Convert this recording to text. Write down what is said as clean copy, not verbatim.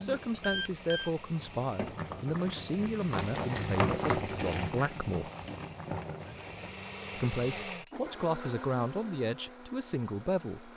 Circumstances therefore conspired in the most singular manner in favour of John Blackmore. Can place what's classed as a ground on the edge to a single bevel,